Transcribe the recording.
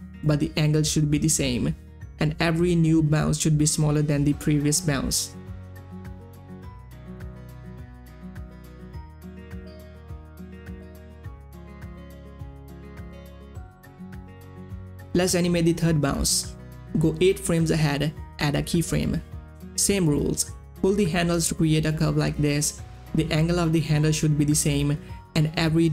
but the angle should be the same, and every new bounce should be smaller than the previous bounce. Let's animate the third bounce. Go 8 frames ahead, add a keyframe. Same rules, pull the handles to create a curve like this. The angle of the handle should be the same, and every